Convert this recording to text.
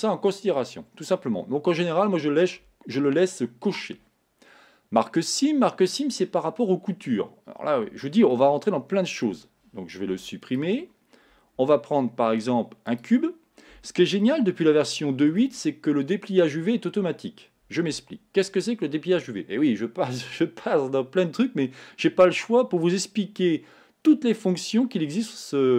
ça en considération, tout simplement. Donc en général, moi je le laisse cocher. Marque SIM, c'est par rapport aux coutures. Alors là, je dis, on va rentrer dans plein de choses. Donc je vais le supprimer. On va prendre par exemple un cube. Ce qui est génial depuis la version 2.8, c'est que le dépliage UV est automatique. Je m'explique. Qu'est-ce que c'est que le dépliage UV? Eh oui, je passe dans plein de trucs, mais je n'ai pas le choix pour vous expliquer toutes les fonctions qu'il existe